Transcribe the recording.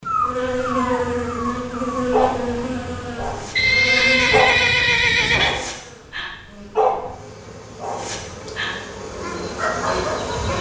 (no speech)